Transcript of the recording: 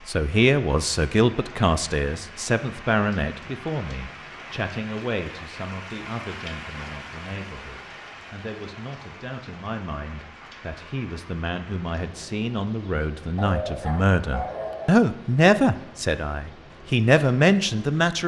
So here was Sir Gilbert Carstairs, 7th Baronet, before me, chatting away to some of the other gentlemen of the neighbourhood, and there was not a doubt in my mind that he was the man whom I had seen on the road the night of the murder. "No, never," said I. "He never mentioned the matter